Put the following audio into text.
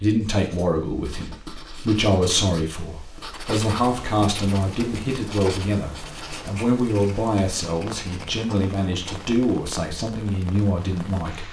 Didn't take Warrigal with him, which I was sorry for, as the half-caste and I didn't hit it well together, and when we were by ourselves he generally managed to do or say something he knew I didn't like.